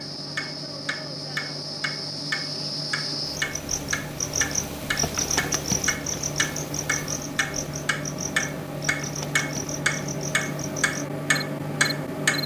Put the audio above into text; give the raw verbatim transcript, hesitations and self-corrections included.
(no speech)